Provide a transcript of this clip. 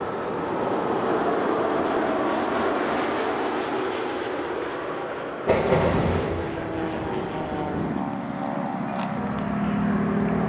(no speech)